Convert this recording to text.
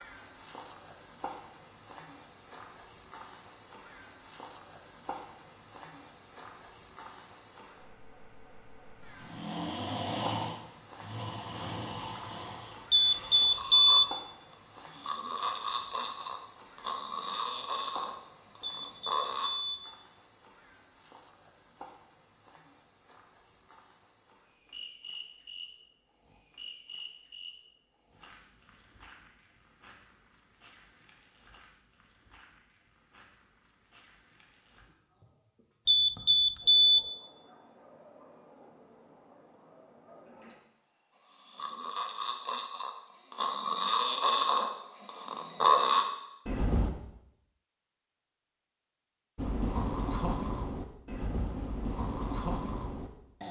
(no speech)